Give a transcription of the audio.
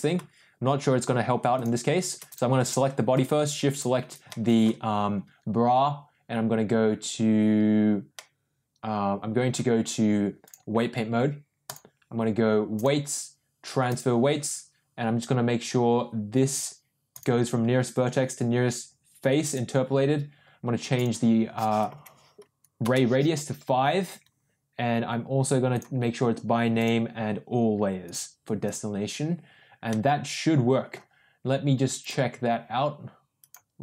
thing. I'm not sure it's going to help out in this case. So I'm going to select the body first, shift select the bra, and I'm going to go to weight paint mode. I'm going to go weights, transfer weights, and I'm just going to make sure this goes from nearest vertex to nearest face interpolated. I'm going to change the ray radius to 5, and I'm also going to make sure it's by name and all layers for destination, and that should work. Let me just check that out.